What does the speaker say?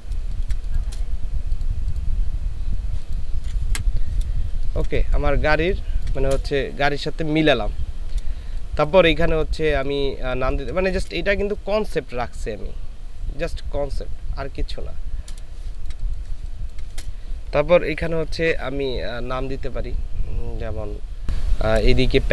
ওকে, আমার গাড়ির মানে হচ্ছে গাড়ির সাথে মিলালাম। তারপর এখানে হচ্ছে আমি নাম দিতে মানে জাস্ট এটা কিন্তু কনসেপ্ট রাখছি আমি, জাস্ট কনসেপ্ট আর কিছু না। তারপর এখানে হচ্ছে আমি নাম দিতে পারি, যেমন এদিকে